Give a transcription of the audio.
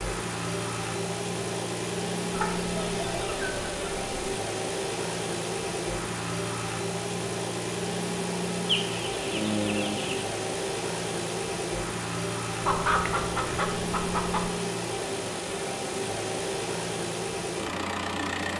(no speech)